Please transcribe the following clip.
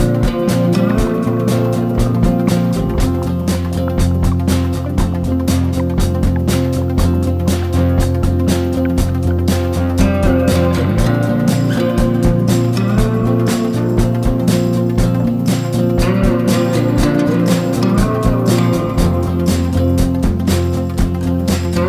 (no speech)